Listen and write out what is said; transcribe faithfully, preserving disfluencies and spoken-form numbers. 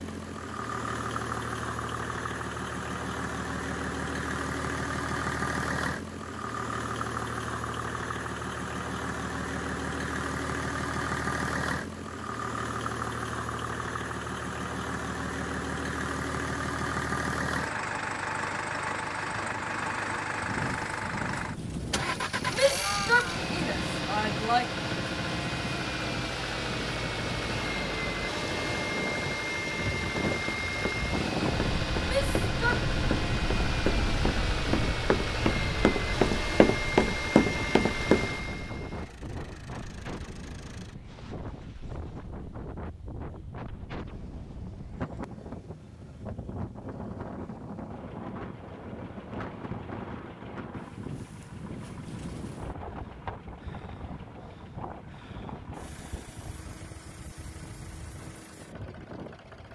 Like Mister